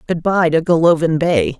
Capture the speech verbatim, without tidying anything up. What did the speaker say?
Goodbye to Golovin Bay.